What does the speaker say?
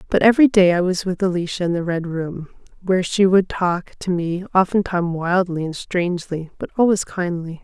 But every day I was with Alicia in the Red Room, where she would talk to me, oftentimes wildly and strangely, but always kindly.